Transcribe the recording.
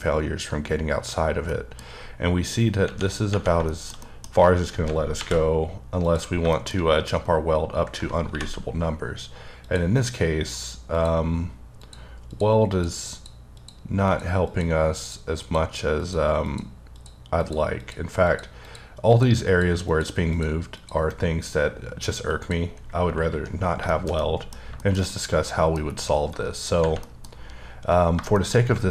failures from getting outside of it. And we see that this is about as far as it's going to let us go unless we want to jump our weld up to unreasonable numbers. And in this case, weld is not helping us as much as I'd like. In fact, all these areas where it's being moved are things that just irk me. I would rather not have weld, and just discuss how we would solve this. So for the sake of